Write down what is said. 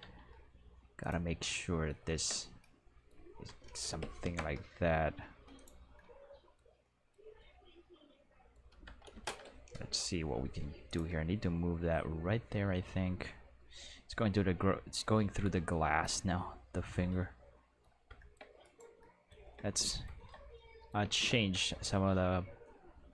Gotta make sure that this is something like that. Let's see what we can do here. I need to move that right there, I think. It's going through the glass now, the finger. Let's change some of the